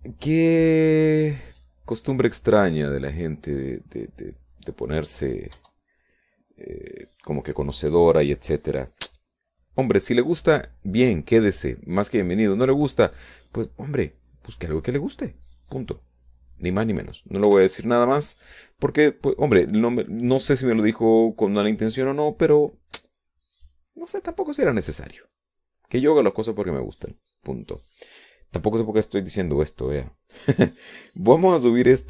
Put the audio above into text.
Qué costumbre extraña de la gente de ponerse como que conocedora y etcétera. Hombre, si le gusta, bien, quédese, más que bienvenido. No le gusta, pues hombre, busque algo que le guste, punto. Ni más ni menos. No le voy a decir nada más, porque, pues, hombre, no sé si me lo dijo con mala intención o no, pero no sé tampoco si era necesario. Que yo haga las cosas porque me gustan, punto. Tampoco sé por qué estoy diciendo esto, vea. Vamos a subir esto